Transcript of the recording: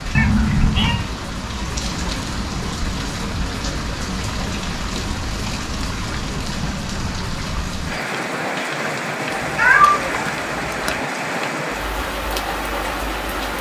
(no speech)